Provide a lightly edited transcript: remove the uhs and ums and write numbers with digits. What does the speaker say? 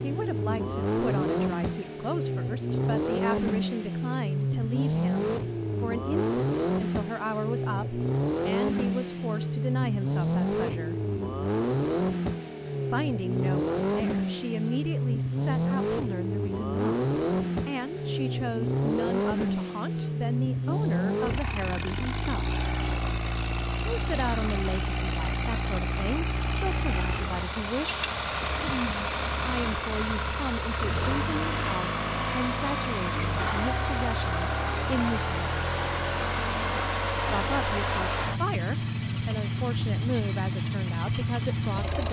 He would have liked to put on a dry suit of clothes first, but the apparition declined to leave him for an instant until her hour was up, and he was forced to deny himself that pleasure. Finding no one there, she immediately set out to learn the reason why, and she chose none other to haunt than the owner of the Harrowby himself. "We'll sit out on the lake if you like, that sort of thing. Soak the water about if you wish. I implore you, come into a infinite house and saturate it with possessions in this way." Buck up, you caught fire, an unfortunate move as it turned out, because it brought the